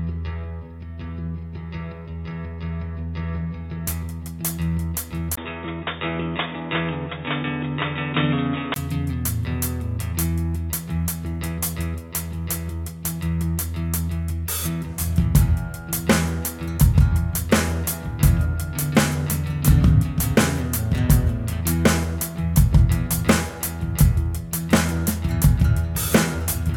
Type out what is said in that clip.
(no speech)